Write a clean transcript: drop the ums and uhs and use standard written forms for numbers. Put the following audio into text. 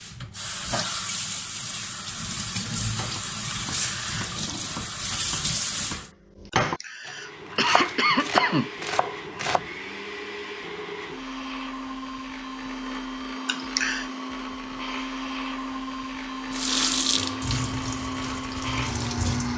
(no speech)